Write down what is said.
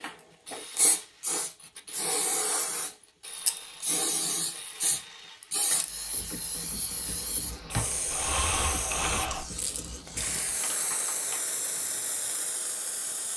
(no speech)